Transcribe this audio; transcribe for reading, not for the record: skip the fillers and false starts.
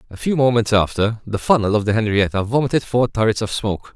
A few moments after, the funnel of the Henrietta vomited 4 turrets of smoke.